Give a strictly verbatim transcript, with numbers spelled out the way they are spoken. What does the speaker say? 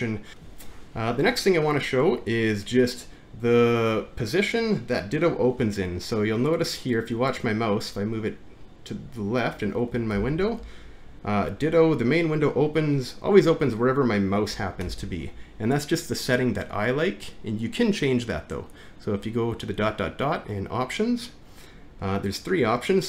Uh, the next thing I want to show is just the position that Ditto opens in. So you'll notice here, if you watch my mouse, if I move it to the left and open my window, uh, Ditto, the main window opens, always opens wherever my mouse happens to be. And that's just the setting that I like, and you can change that though. So if you go to the dot dot dot and options, uh, there's three options.